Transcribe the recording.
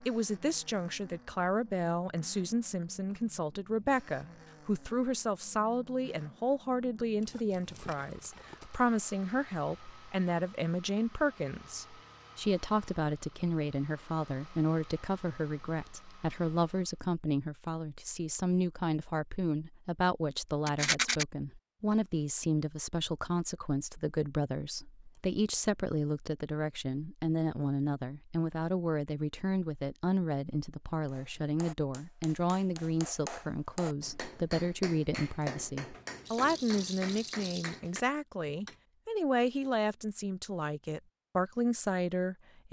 It was at this juncture that Clara Bell and Susan Simpson consulted Rebecca, who threw herself solidly and wholeheartedly into the enterprise, promising her help and that of Emma Jane Perkins. She had talked about it to Kinraid and her father in order to cover her regret at her lovers accompanying her father to see some new kind of harpoon about which the latter had spoken. One of these seemed of a special consequence to the good brothers. They each separately looked at the direction, and then at one another, and without a word they returned with it unread into the parlor, shutting the door, and drawing the green silk curtain close, the better to read it in privacy. Aladdin isn't a nickname, exactly. Anyway, he laughed and seemed to like it. Sparkling cider,